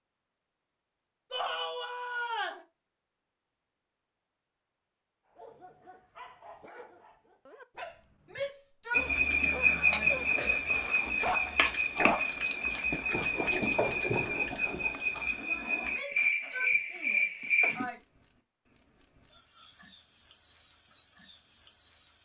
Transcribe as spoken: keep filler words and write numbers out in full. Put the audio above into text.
Boa! Mister